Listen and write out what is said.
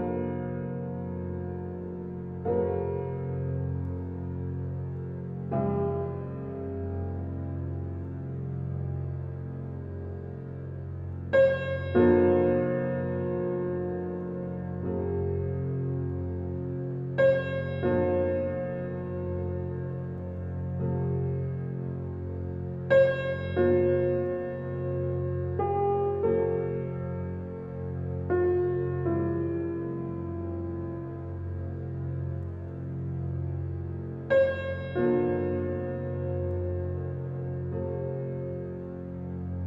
(no speech)